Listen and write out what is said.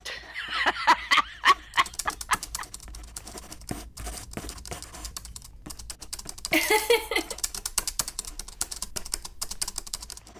(no speech)